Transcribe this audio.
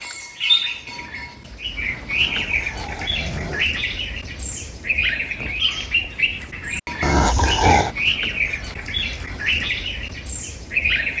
(no speech)